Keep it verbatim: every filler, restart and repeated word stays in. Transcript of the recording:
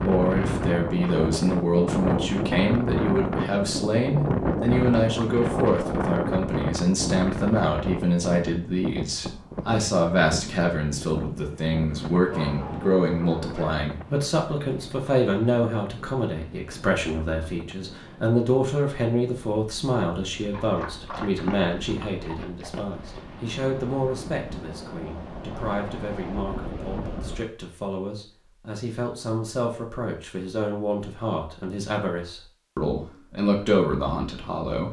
Or if there be those in the world from which you came that you would have slain, then you and I shall go forth with our companies, and stamp them out, even as I did these. I saw vast caverns filled with the things, working, growing, multiplying. But supplicants for favour know how to accommodate the expression of their features, and the daughter of Henry the Fourth smiled as she advanced to meet a man she hated and despised. He showed the more respect to this queen, deprived of every mark of pomp and stripped of followers, as he felt some self-reproach for his own want of heart and his avarice. And looked over the haunted hollow.